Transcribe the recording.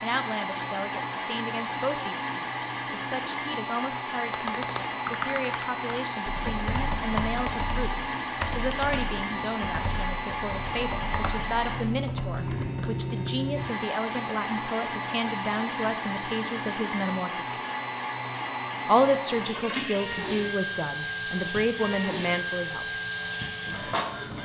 An outlandish delegate sustained against both these views, with such heat as almost carried conviction, the theory of copulation between women and the males of brutes, his authority being his own inaction in support of fables such as that of the Minotaur, which the genius of the elegant Latin poet has handed down to us in the pages of his Metamorphoses. All that surgical skill could do was done, and the brave woman had manfully helped.